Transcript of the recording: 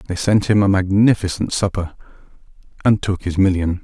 They sent him a magnificent supper, and took his million.